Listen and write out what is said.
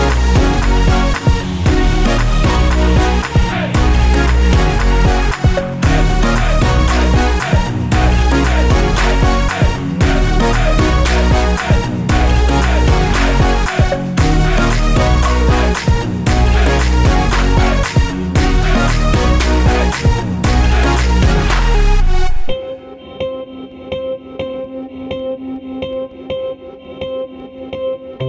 (no speech)